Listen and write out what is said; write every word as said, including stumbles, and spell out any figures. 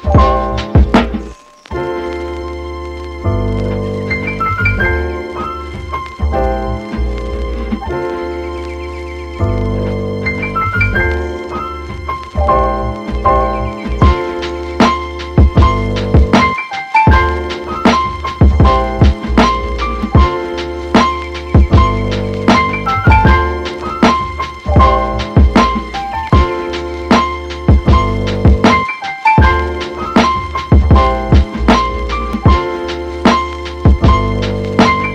(no speech)